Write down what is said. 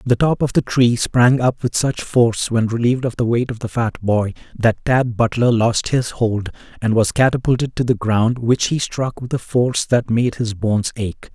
The top of the tree sprang up with such force when relieved of the weight of the fat boy that Tad Butler lost his hold and was catapulted to the ground, which he struck with a force that made his bones ache.